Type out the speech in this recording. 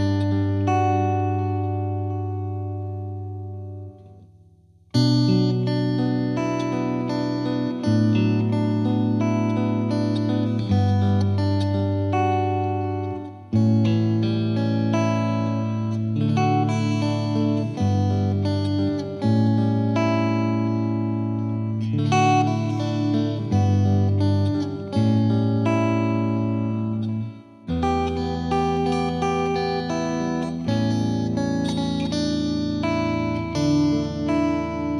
(no speech)